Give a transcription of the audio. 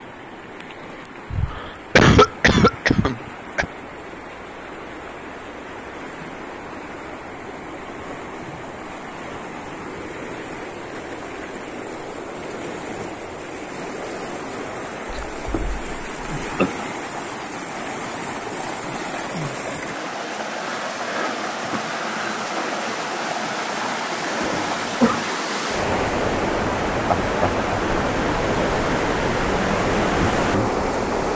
(no speech)